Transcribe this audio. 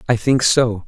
I think so.